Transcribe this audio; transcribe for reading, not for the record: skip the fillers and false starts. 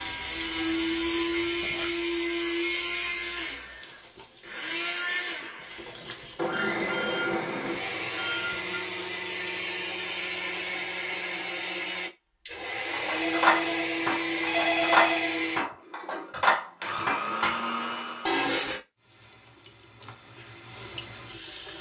(no speech)